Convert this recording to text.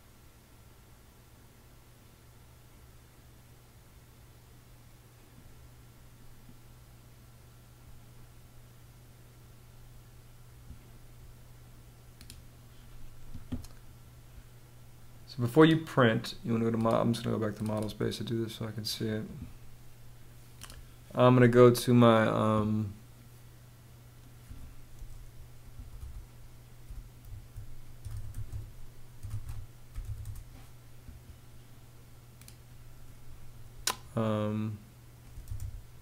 So before you print, you want to go to I'm just going to go back to model space to do this so I can see it. I'm going to go to my